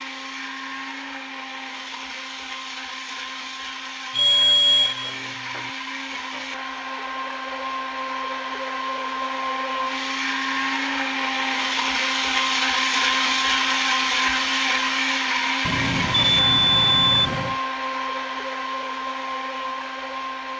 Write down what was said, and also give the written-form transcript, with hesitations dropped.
(no speech)